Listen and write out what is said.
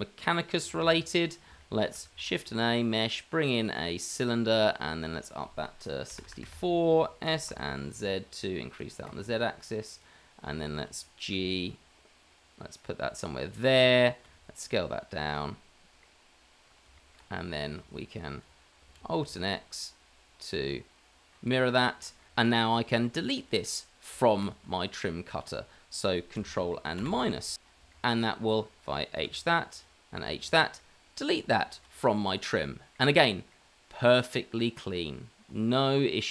Mechanicus related. Let's shift an A, mesh, bring in a cylinder, and then let's up that to 64, S and Z to increase that on the Z axis. And then let's G, let's put that somewhere there. Let's scale that down. And then we can Alt and X to mirror that. And now I can delete this from my trim cutter. So Control and minus. And that will, if I H that and H that, delete that from my trim. And again, perfectly clean. No issue.